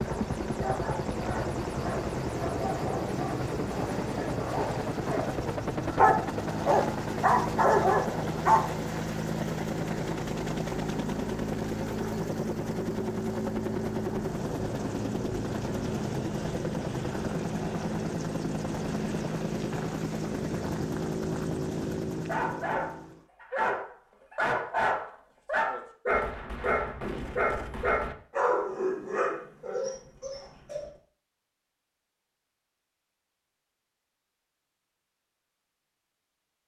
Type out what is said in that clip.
(no speech)